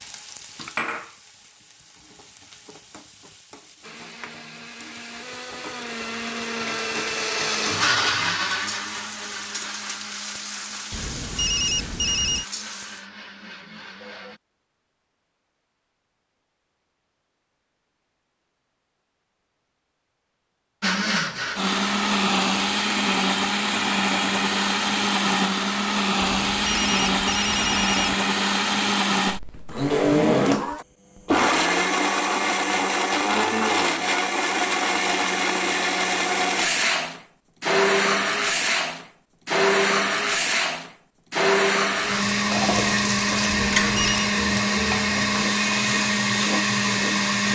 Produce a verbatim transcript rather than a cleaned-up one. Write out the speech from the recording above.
(no speech)